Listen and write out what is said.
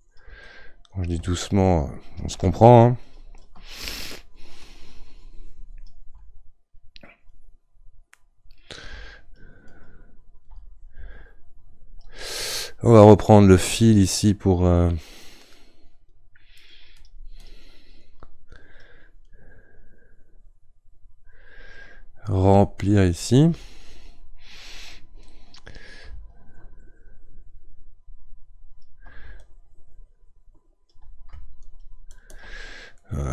Quand je dis doucement, on se comprend, hein. On va reprendre le fil ici pour remplir ici.